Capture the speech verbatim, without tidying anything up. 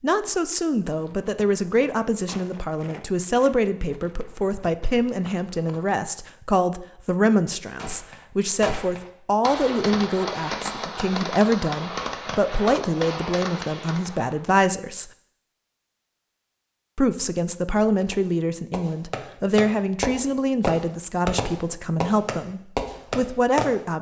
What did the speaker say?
Not so soon, though, but that there was a great opposition in the Parliament to a celebrated paper put forth by Pym and Hampden and the rest, called the Remonstrance, which set forth all the illegal acts that the king had ever done, but politely laid the blame of them on his bad advisers. Proofs against the parliamentary leaders in England of their having treasonably invited the Scottish people to come and help them, with whatever object